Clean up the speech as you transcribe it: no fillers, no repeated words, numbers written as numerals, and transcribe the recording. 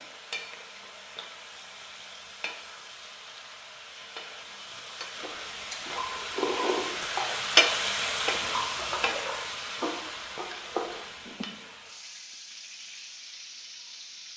(no speech)